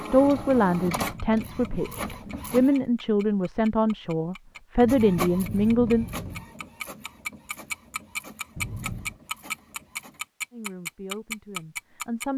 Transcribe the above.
Stores were landed, tents were pitched, women and children were sent on shore, feathered Indians mingled in rooms be open to him, and some